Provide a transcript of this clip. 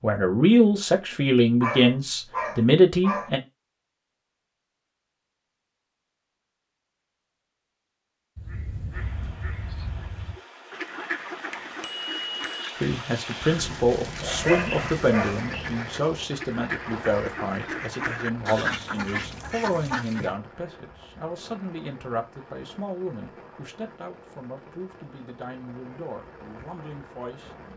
where the real sex feeling begins, timidity and has the principle of the swing of the pendulum been so systematically verified as it has in Holland in recent. Following him down the passage, I was suddenly interrupted by a small woman who stepped out from what proved to be the dining room door, a rumbling voice